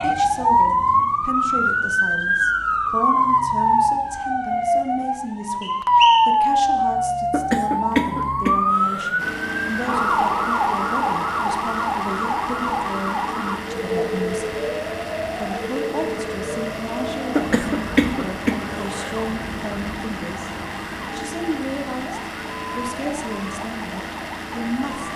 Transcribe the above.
Each syllable penetrated the silence, borne on a tone so tender, so amazingly sweet, that casual hearts stood still and marveled at their own emotion, and those who felt deeply already responded with a little pity or image to the music. For the whole orchestra seemed larger with those strong, firm fingers. She suddenly realized, though scarcely understanding it, they must